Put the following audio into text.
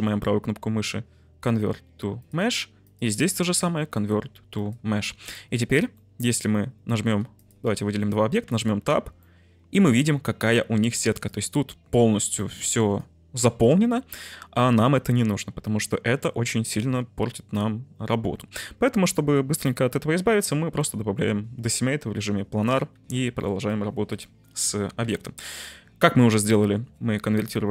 Нажимаем правую кнопку мыши Convert to Mesh. И здесь то же самое Convert to Mesh. И теперь, если мы нажмем, давайте выделим два объекта, нажмем Tab, и мы видим, какая у них сетка. То есть тут полностью все заполнено, а нам это не нужно, потому что это очень сильно портит нам работу. Поэтому, чтобы быстренько от этого избавиться, мы просто добавляем Decimate в режиме Planar и продолжаем работать с объектом. Как мы уже сделали, мы конвертировали